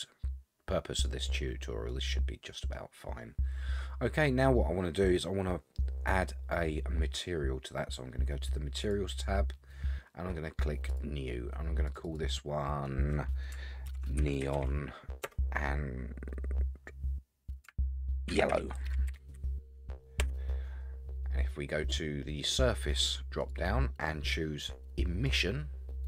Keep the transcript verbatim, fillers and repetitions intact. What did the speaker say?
purpose of this tutorial, this should be just about fine. Okay, now what I want to do is I want to add a material to that. So I'm going to go to the Materials tab, and I'm going to click New, and I'm going to call this one Neon and Yellow. And if we go to the Surface drop down and choose Emission,